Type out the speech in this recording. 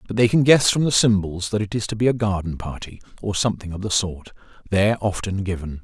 but they can guess from the symbols that it is to be a garden party or something of the sort. They're often given.